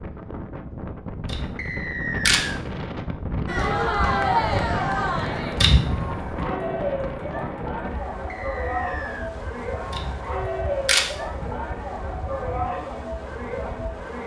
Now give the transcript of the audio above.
(no speech)